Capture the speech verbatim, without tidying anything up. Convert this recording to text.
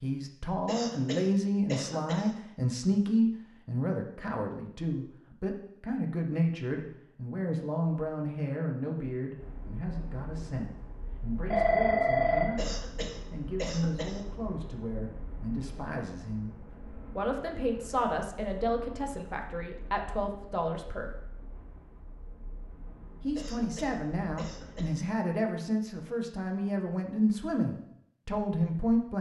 He's tall and lazy and sly and sneaky and rather cowardly too, but kind of good-natured, and wears long brown hair and no beard, and hasn't got a cent, and breaks clothes and gives him his old clothes to wear, and despises him. One of them paints sawdust in a delicatessen factory at twelve dollars per. He's twenty-seven now, and has had it ever since the first time he ever went in swimming. Told him point blank.